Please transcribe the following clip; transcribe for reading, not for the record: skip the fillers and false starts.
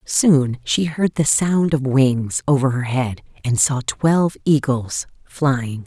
Soon she heard the sound of wings over her head and saw 12 eagles flying.